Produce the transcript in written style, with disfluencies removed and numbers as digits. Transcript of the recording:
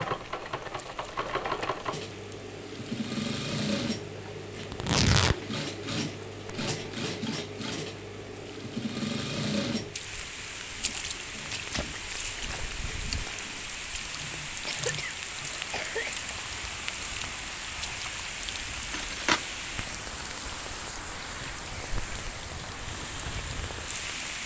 (no speech)